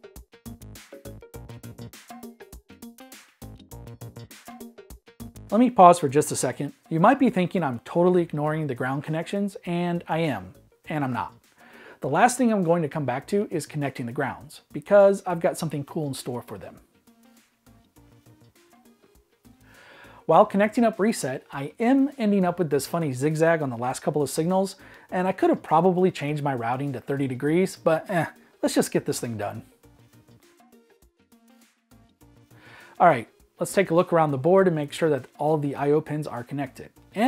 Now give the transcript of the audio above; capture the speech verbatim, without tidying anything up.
Let me pause for just a second. You might be thinking I'm totally ignoring the ground connections, and I am, and I'm not. The last thing I'm going to come back to is connecting the grounds, because I've got something cool in store for them. While connecting up reset, I am ending up with this funny zigzag on the last couple of signals, and I could have probably changed my routing to thirty degrees, but eh, let's just get this thing done. All right, let's take a look around the board and make sure that all of the I O pins are connected. And